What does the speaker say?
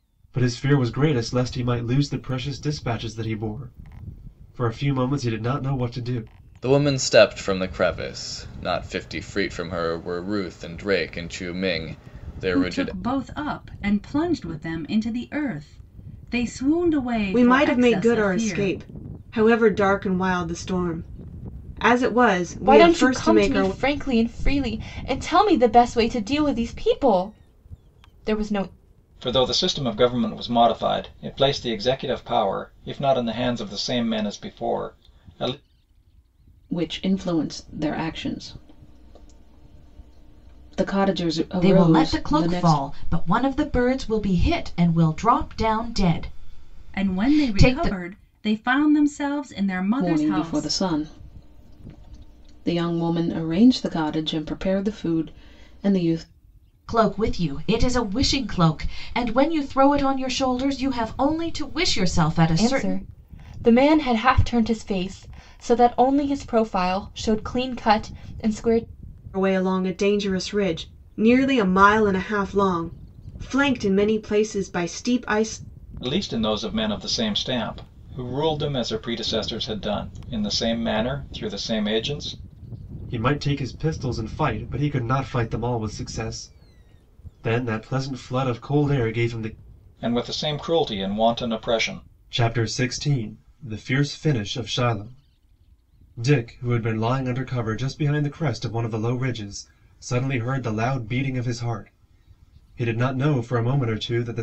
But his fear was greatest lest he might lose the precious dispatches that he bore. For a few moments he did not know what to do. The woman stepped from the crevice. Not 50 feet from her were Ruth and Drake and Chu Ming. Who took both up and plunged with them into the earth. They swooned away. We might have made good our escape, however dark and wild the storm. As it was, we had first to make our... Why don't you come to me frankly and freely and tell me the best way to deal with these people? There was no... For though the system of government was modified, it placed the executive power, if not in the hands of the same men as before, which influenced their actions. The cottagers arose. They will let the cloak fall, but one of the birds will be hit and will drop down dead. And when they recovered, they found themselves in their mother's house. Before the sun. The young woman arranged the cottage and prepared the food, and the youth... Cloak with you. It is a wishing cloak, and when you throw it on your shoulders, you have only to wish yourself at a certain... The man had half turned his face, so that only his profile showed clean cut and squared away along a dangerous ridge, nearly 1.5 miles long, flanked in many places by steep ice, at least in those of men of the same stamp, who ruled them as their predecessors had done, in the same manner, through the same agents. He might take his pistols and fight, but he could not fight them all with success. Then that pleasant flood of cold air gave him the... And with the same cruelty and wanton oppression. Chapter 16. The Fierce Finish of Shiloh. Dick, who had been lying under cover just behind the crest of one of the low ridges, suddenly heard the loud beating of his heart. He did not know for a moment or two that the